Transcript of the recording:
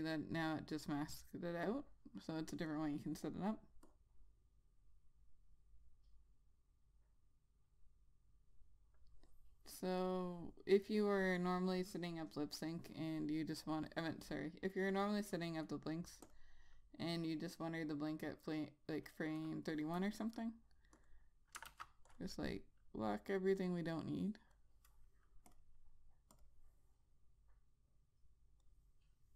Then now it just masked it out, so it's a different way you can set it up. So if you are normally setting up lip sync and you just want, if you're normally setting up the blinks and you just wanted the blink at like frame 31 or something, just like lock everything we don't need.